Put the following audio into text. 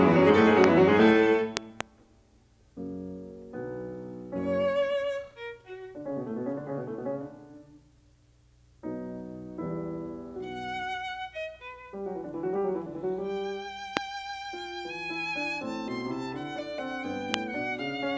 (no speech)